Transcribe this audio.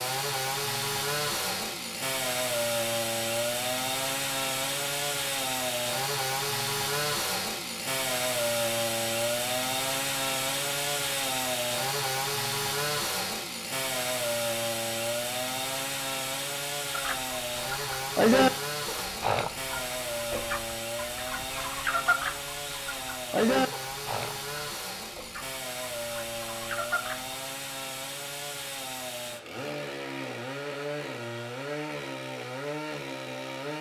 (no speech)